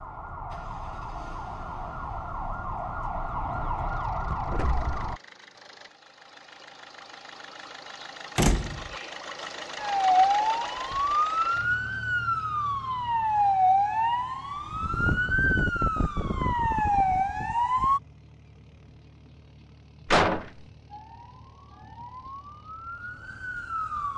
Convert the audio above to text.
(no speech)